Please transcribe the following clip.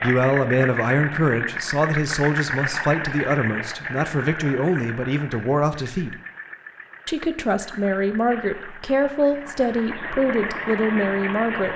Buell, a man of iron courage, saw that his soldiers must fight to the uttermost, not for victory only, but even to ward off defeat. She could trust Mary Margaret, careful, steady, prudent little Mary Margaret.